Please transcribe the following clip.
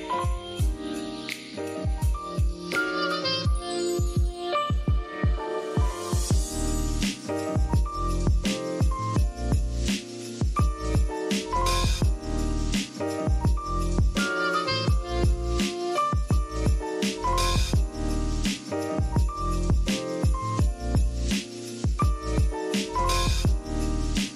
(no speech)